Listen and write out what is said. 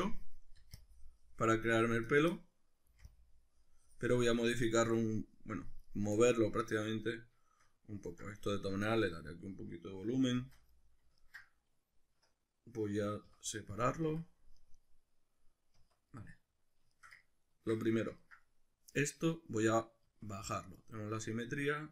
para crearme el pelo, pero voy a modificarlo moverlo prácticamente un poco. Esto de tonar, le daré aquí un poquito de volumen. Voy a separarlo. Vale. Lo primero, esto voy a bajarlo. Tenemos la simetría,